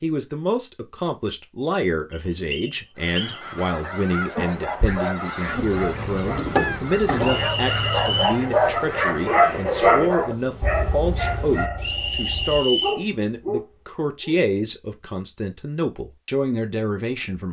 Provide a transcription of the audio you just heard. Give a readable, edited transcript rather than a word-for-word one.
He was the most accomplished liar of his age, and, while winning and defending the imperial throne, committed enough acts of mean treachery and swore enough false oaths to startle even the courtiers of Constantinople, showing their derivation from